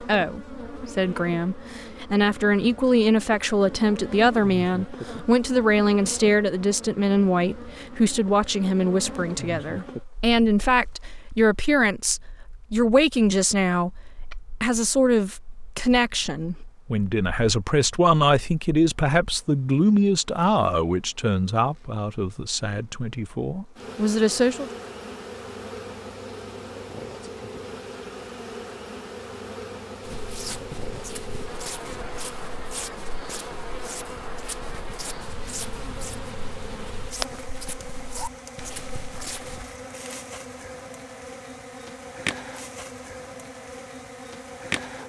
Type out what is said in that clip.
"Oh," said Graham, and after an equally ineffectual attempt at the other man, went to the railing and stared at the distant men in white, who stood watching him and whispering together. "And, in fact, your appearance, your waking just now, has a sort of connection." "When dinner has oppressed one, I think it is perhaps the gloomiest hour which turns up out of the sad 24. "Was it a social..."